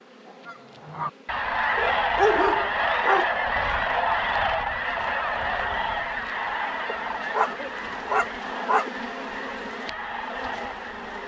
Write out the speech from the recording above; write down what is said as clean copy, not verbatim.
(no speech)